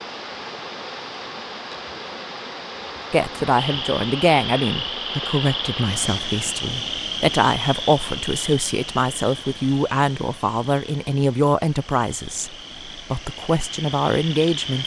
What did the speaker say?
Forget that I have joined the gang, I corrected myself hastily. That I have offered to associate myself with you and your father in any of your enterprises. But the question of our engagement